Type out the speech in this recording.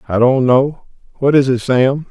I don't know. What is it, Sam?